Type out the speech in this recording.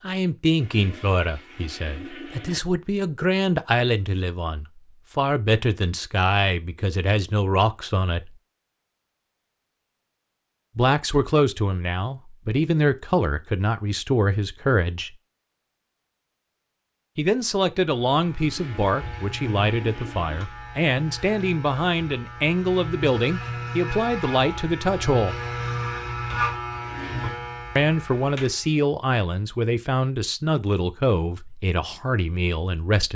I am thinking, Flora, he said, that this would be a grand island to live on. Far better than Skye, because it has no rocks on it. Blacks were close to him now, but even their color could not restore his courage. He then selected a long piece of bark, which he lighted at the fire, and, standing behind an angle of the building, he applied the light to the touch hole. Ran for one of the seal islands, where they found a snug little cove, ate a hearty meal, and rested